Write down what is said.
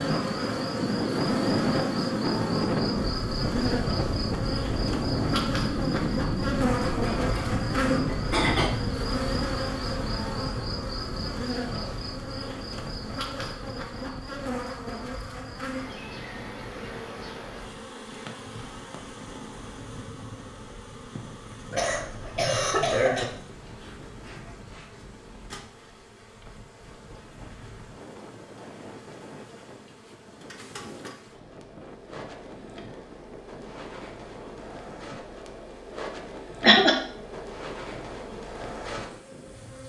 (no speech)